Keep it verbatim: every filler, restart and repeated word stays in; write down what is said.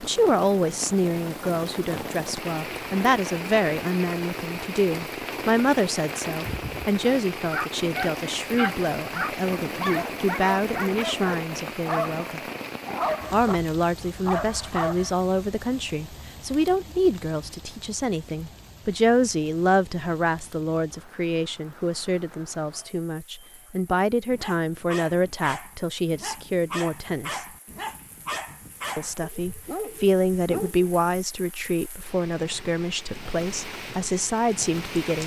But you are always sneering at girls who don't dress well, and that is a very unmanly thing to do. My mother said so, and Josie felt that she had dealt a shrewd blow at the elegant youth who bowed at many shrines if they were welcome. Our men are largely from the best families all over the country, so we don't need girls to teach us anything. But Josie loved to harass the lords of creation who asserted themselves too much, and bided her time for another attack till she had secured more tennis. Stuffy, feeling that it would be wise to retreat before another skirmish took place, as his side seemed to be getting